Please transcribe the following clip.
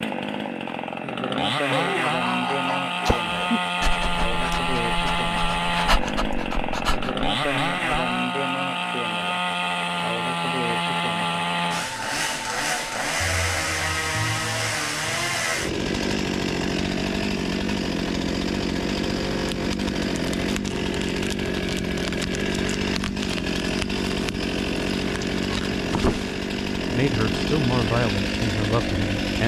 Made her still more violent in her love for him.